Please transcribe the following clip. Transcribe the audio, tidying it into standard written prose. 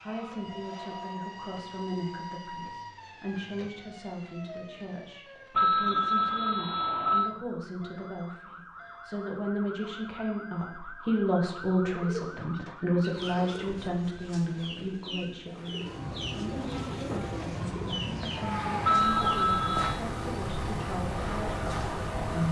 Hyacinthia took the little cross from the neck of the prince, and changed herself into a church, the prince into a man, and the horse into the belfry, so that when the magician came up, he lost all trace of them, and was obliged to return to the underworld in great chagrin.